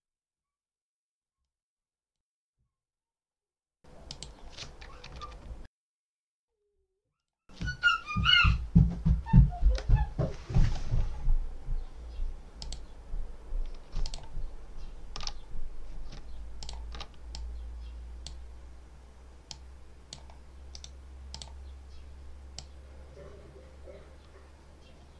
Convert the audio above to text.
(no speech)